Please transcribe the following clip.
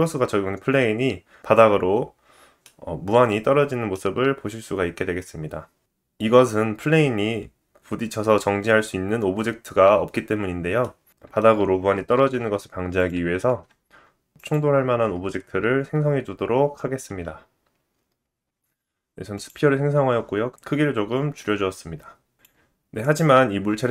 크로스가 적용된 플레인이 바닥으로 무한히 떨어지는 모습을 보실 수가 있게 되겠습니다. 이것은 플레인이 부딪혀서 정지할 수 있는 오브젝트가 없기 때문인데요. 바닥으로 무한히 떨어지는 것을 방지하기 위해서 충돌할 만한 오브젝트를 생성해 주도록 하겠습니다. 네, 전 스피어를 생성하였고요. 크기를 조금 줄여 주었습니다. 네, 하지만 이 물체를